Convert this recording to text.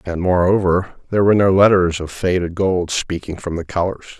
And moreover, there were no letters of faded gold speaking from the colors.